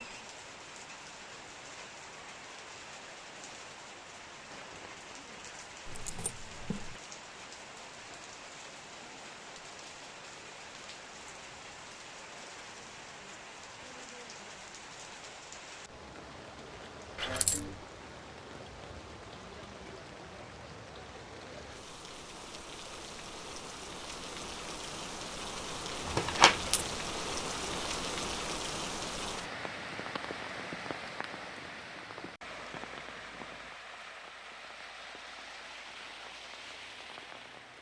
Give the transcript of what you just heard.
(no speech)